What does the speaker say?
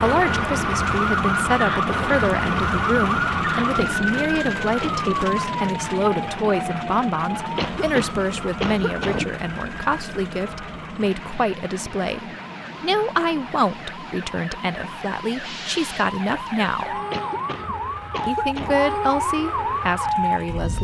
A large Christmas tree had been set up at the further end of the room, and with its myriad of lighted tapers and its load of toys and bonbons, interspersed with many a richer and more costly gift, made quite a display. "No, I won't," returned Enna flatly. "She's got enough now." "Anything good, Elsie?" asked Mary Leslie.